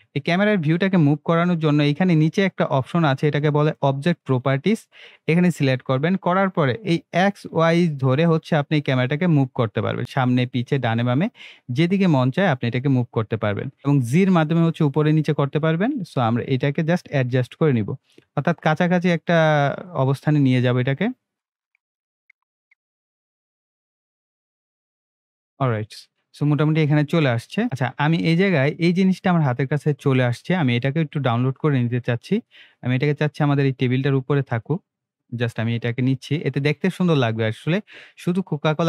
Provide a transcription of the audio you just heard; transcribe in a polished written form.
এই ক্যামেরার ভিউটাকে মুভ করানোর জন্য এখানে নিচে একটা অপশন আছে, এটাকে বলে অবজেক্ট প্রপার্টিস। এখানে সিলেক্ট করবেন, করার পরে এই এক্স ওয়াই ধরে হচ্ছে আপনি এই ক্যামেরাটাকে মুভ করতে পারবেন, সামনে পিছে ডানে বামে যেদিকে মন চায় আপনি এটাকে মুভ করতে পারবেন এবং জির মাধ্যমে হচ্ছে উপরে নিচে করতে পারবেন। সো আমরা এটাকে জাস্ট অ্যাডজাস্ট করে নিব, অর্থাৎ কাছাকাছি একটা অবস্থানে নিয়ে যাব এটাকে। অলরাইট, সো মোটামুটি এখানে চলে আসছে। আচ্ছা, আমি এই জায়গায় এই জিনিসটা আমার হাতের কাছে চলে আসছে, আমি এটাকে একটু ডাউনলোড করে নিতে চাচ্ছি। আমি এটাকে চাচ্ছি আমাদের এই টেবিলটার উপরে থাকুক। জাস্ট আমি এটাকে নিচ্ছি, এতে দেখতে সুন্দর লাগবে আসলে। শুধু কোকা কোলা